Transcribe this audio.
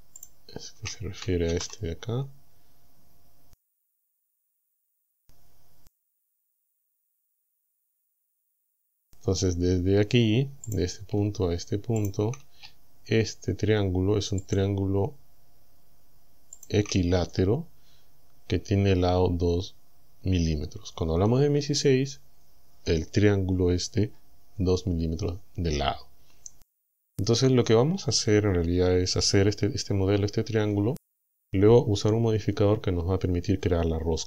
es que se refiere a este de acá. Entonces desde aquí, de este punto a este punto, este triángulo es un triángulo equilátero que tiene lado 2 milímetros. Cuando hablamos de 16, el triángulo es de 2 milímetros de lado. Entonces lo que vamos a hacer en realidad es hacer este modelo, este triángulo, luego usar un modificador que nos va a permitir crear la rosca.